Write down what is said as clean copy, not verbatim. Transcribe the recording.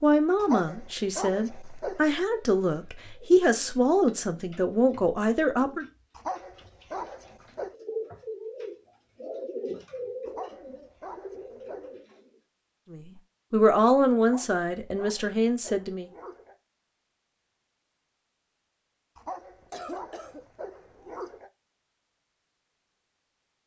"Why, mamma," she said, "I had to look. He has swallowed something that won't go either up or me." We were all on one side, and Mr. Haynes said to me,